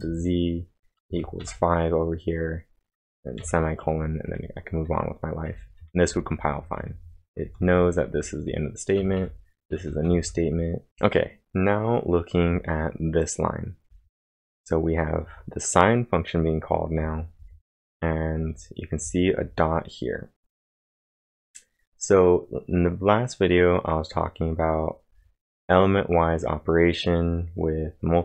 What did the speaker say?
z equals 5 over here, and semicolon, and then I can move on with my life. And this would compile fine. It knows that this is the end of the statement. This is a new statement. Okay, now looking at this line. So we have the sign function being called now, and you can see a dot here. So in the last video, I was talking about element-wise operation with